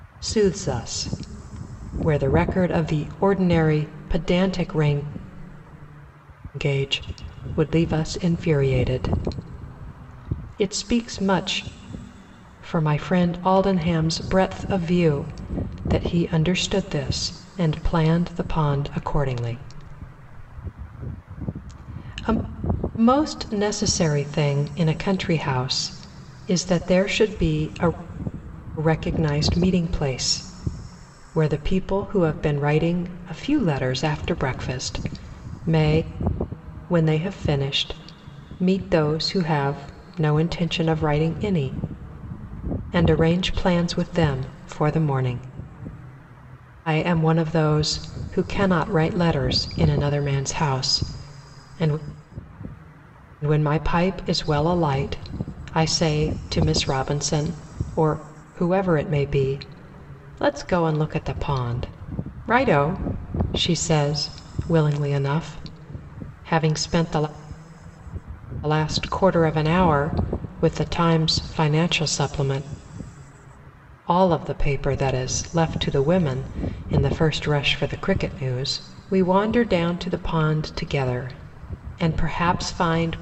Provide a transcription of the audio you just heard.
soothes us, where the record of the ordinary, pedantic rain gauge would leave us infuriated. It speaks much for my friend Aldenham's breadth of view that he understood this and planned the pond accordingly. A most necessary thing in a country house is that there should be a recognized meeting place where the people who have been writing a few letters after breakfast may, when they have finished, meet those who have no intention of writing any, and arrange plans with them for the morning. I am one of those who cannot write letters in another man's house, and when my pipe is well alight, I say to Miss Robinson, or whoever it may be, "Let's go and look at the pond." "Righto," she says, willingly enough, having spent the last quarter of an hour with the Times financial supplement, all of the paper that is left to the women in the first rush for the cricket news. We wander down to the pond together, and perhaps find